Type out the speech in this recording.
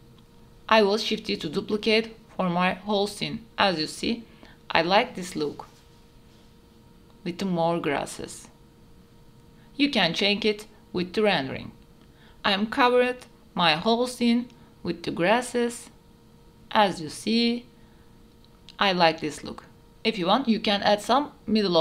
I will shift it to duplicate for my whole scene. As you see, I like this look with the more grasses. You can check it with the rendering. I am covered my whole scene with the grasses. As you see, I like this look. If you want, you can add some middle